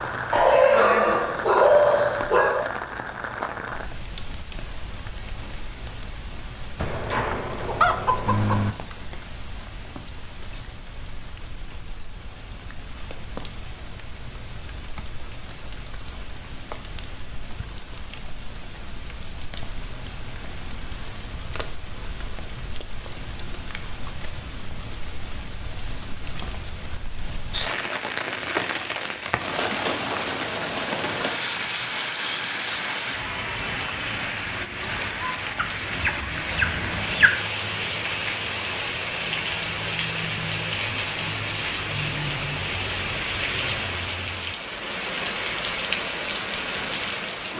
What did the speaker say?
(no speech)